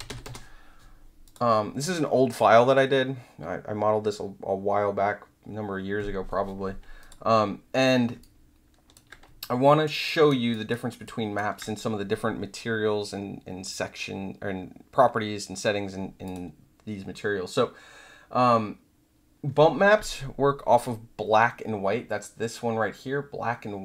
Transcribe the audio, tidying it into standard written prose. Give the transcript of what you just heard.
This is an old file that I did. I modeled this a while back, a number of years ago probably. And I want to show you the difference between maps and some of the different materials and section and properties and settings in these materials. So bump maps work off of black and white. That's this one right here, black and